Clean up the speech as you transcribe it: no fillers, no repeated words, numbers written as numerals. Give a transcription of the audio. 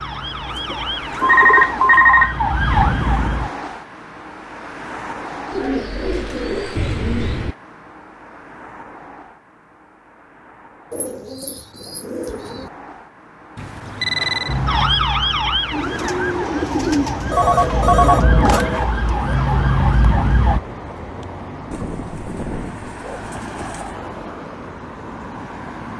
(no speech)